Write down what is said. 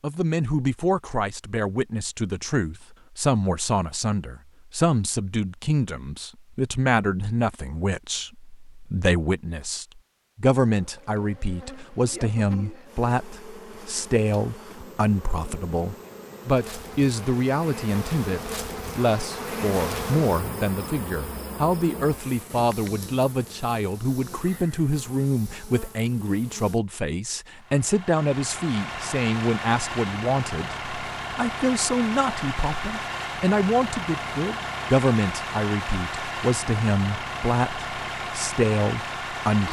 Of the men who before Christ bear witness to the truth, some were sawn asunder, some subdued kingdoms, it mattered nothing which. They witnessed. Government, I repeat, was to him flat, stale, unprofitable. But is the reality intended less or more than the figure? How the earthly father would love a child who would creep into his room with angry, troubled face and sit down at his feet, saying when asked what he wanted, "I feel so naughty, Papa, and I want to get good." Government, I repeat, was to him flat, stale, unprofitable.